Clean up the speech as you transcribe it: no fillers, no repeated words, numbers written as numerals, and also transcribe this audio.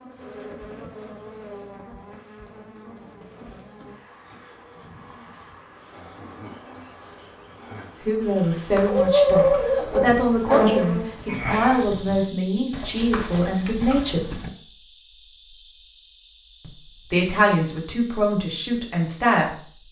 Hubler was so much shocked, but that on the contrary, his smile was most naive, cheerful, and good-natured. The Italians were too prone to shoot and stab.